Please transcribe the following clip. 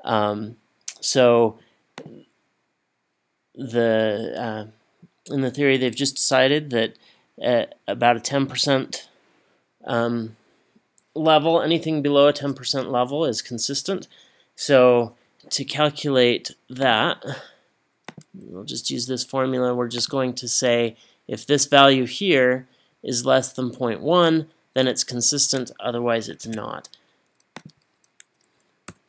So in the theory, they've just decided that at about a 10% level, anything below a 10% level is consistent. So to calculate that, we'll just use this formula. We're just going to say if this value here is less than 0.1, then it's consistent, otherwise it's not.